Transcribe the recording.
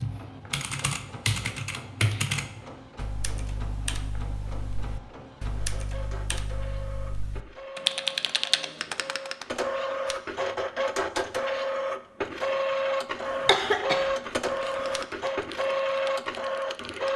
(no speech)